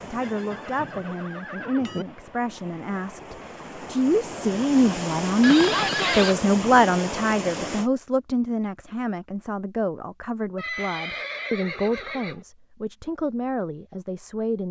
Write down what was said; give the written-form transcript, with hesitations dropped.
Tiger looked up at him with an innocent expression and asked, "Do you see any blood on me?" There was no blood on the tiger, but the host looked into the next hammock and saw the goat all covered with blood, in gold coins, which tinkled merrily as they swayed in